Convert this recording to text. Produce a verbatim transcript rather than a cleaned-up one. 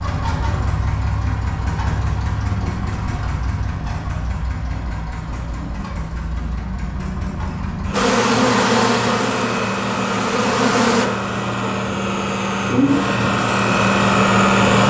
(no speech)